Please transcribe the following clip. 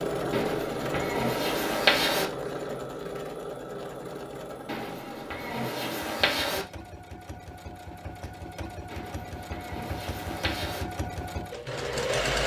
(no speech)